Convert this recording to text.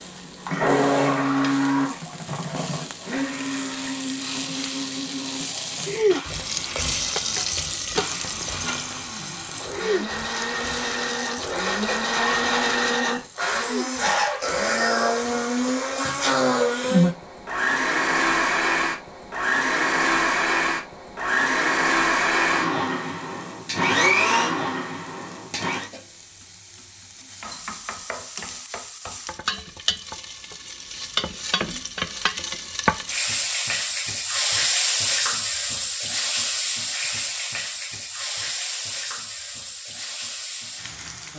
(no speech)